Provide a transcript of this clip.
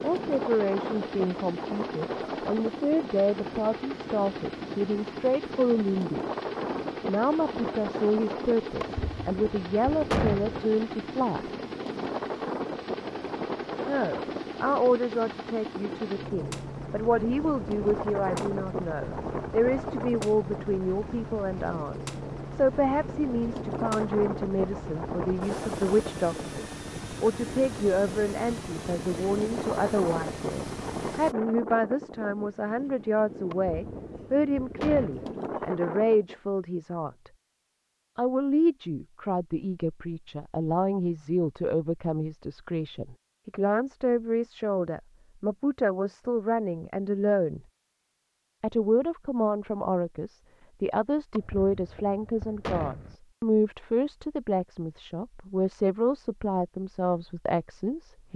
All preparations being completed, on the third day the party started, heading straight for Ulumbi. Now Maputa saw his purpose, and with a yell of terror turned to fly. No, our orders are to take you to the king, but what he will do with you I do not know. There is to be war between your people and ours, so perhaps he means to pound you into medicine for the use of the witch doctors, or to peg you over an ant-heap as a warning to other white men. Hadden, who by this time was 100 yards away, heard him clearly, and a rage filled his heart. "I will lead you," cried the eager preacher, allowing his zeal to overcome his discretion. He glanced over his shoulder. Maputa was still running and alone. At a word of command from Oracus, the others deployed as flankers and guards. Moved first to the blacksmith shop, where several supplied themselves with axes,